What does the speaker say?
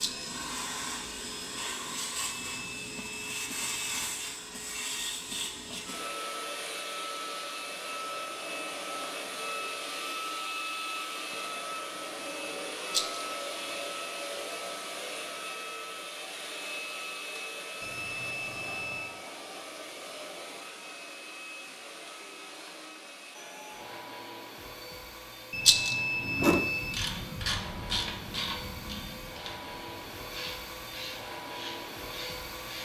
(no speech)